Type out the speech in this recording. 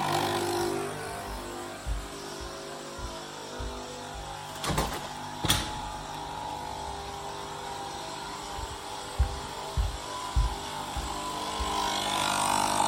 (no speech)